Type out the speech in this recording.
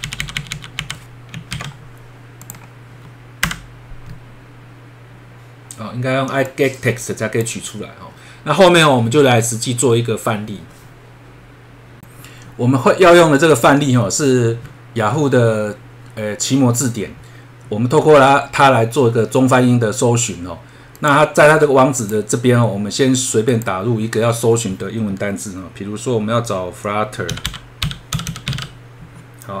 应该用 iGetText 才可以取出来哦。那后面我们就来实际做一个范例。我们要用的这个范例是雅虎的奇摩字典，我们透过它来做一个中翻英的搜寻哦。那它在它这个网址的这边我们先随便打入一个要搜寻的英文单字比如说我们要找 Flutter， 好，